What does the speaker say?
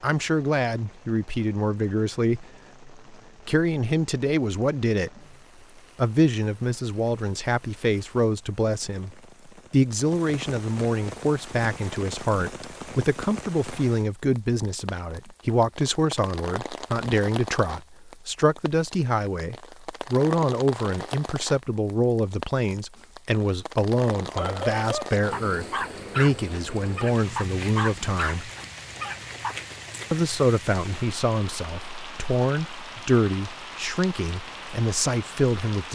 I'm sure glad, he repeated more vigorously. Carrying him today was what did it. A vision of Mrs. Waldron's happy face rose to bless him. The exhilaration of the morning coursed back into his heart, with a comfortable feeling of good business about it. He walked his horse onward, not daring to trot, struck the dusty highway, rode on over an imperceptible roll of the plains, and was alone on a vast bare earth, naked as when born from the womb of time. Of the soda fountain he saw himself, torn, dirty, shrinking, and the sight filled him with